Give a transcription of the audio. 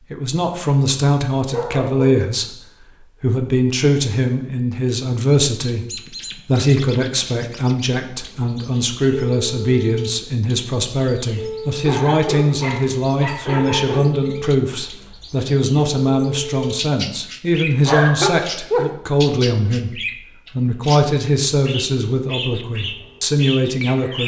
It was not from the stout-hearted Cavaliers, who had been true to him in his adversity, that he could expect abject and unscrupulous obedience in his prosperity. But his writings and his life furnish abundant proofs that he was not a man of strong sense. Even his own sect looked coldly on him, and requited his services with obloquy. Simulating eloquence